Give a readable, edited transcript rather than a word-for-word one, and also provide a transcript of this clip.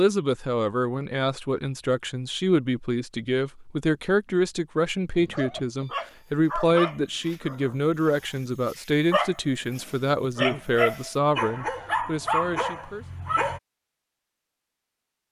Elizabeth, however, when asked what instructions she would be pleased to give, with her characteristic Russian patriotism, had replied that she could give no directions about state institutions, for that was the affair of the sovereign, but as far as she